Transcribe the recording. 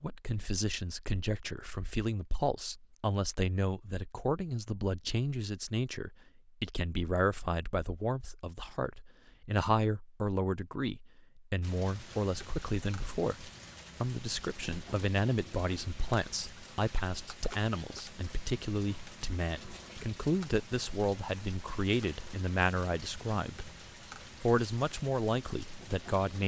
What can physicians conjecture from feeling the pulse, unless they know that according as the blood changes its nature, it can be rarefied by the warmth of the heart in a higher or lower degree, and more or less quickly than before? From the description of inanimate bodies and plants, I passed to animals, and particularly to man. Conclude that this world had been created in the manner I described, for it is much more likely that God made